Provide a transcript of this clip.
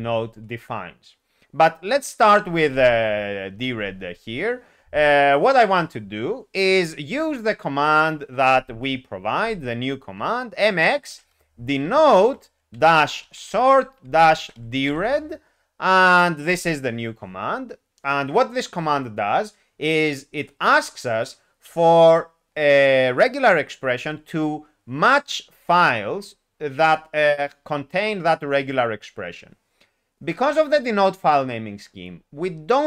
node defines. But let's start with DRED here. What I want to do is use the command that we provide, the new command, mx denote -sort-dred, and this is the new command. And what this command does is it asks us for a regular expression to match files that contain that regular expression. Because of the denote file naming scheme, we don't